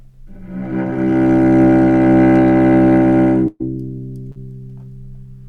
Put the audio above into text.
(no speech)